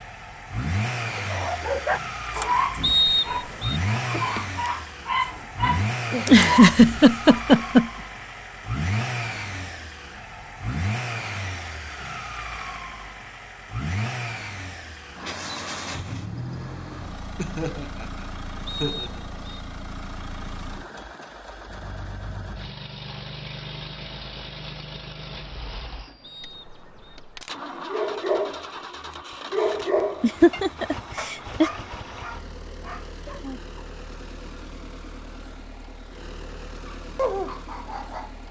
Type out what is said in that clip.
(no speech)